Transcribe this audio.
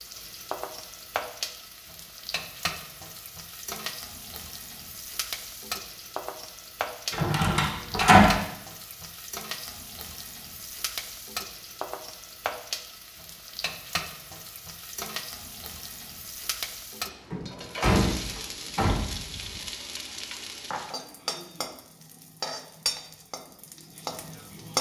(no speech)